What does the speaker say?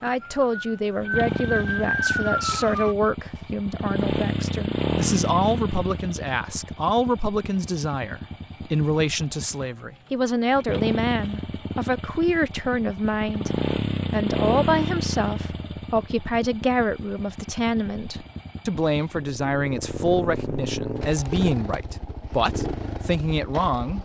I told you they were regular rats for that sort of work, fumed Arnold Baxter. This is all Republicans ask, all Republicans desire, in relation to slavery. He was an elderly man, of a queer turn of mind, and all by himself occupied a garret room of the tenement. To blame for desiring its full recognition as being right, but thinking it wrong